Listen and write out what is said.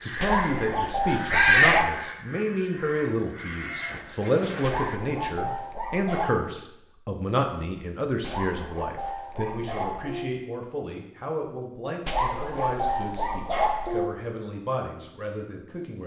To tell you that your speech is monotonous may mean very little to you. So let us look at the nature and the curse of monotony in other spheres of life. Then we shall appreciate more fully how it will blight an otherwise good speech. Discover heavenly bodies rather than cooking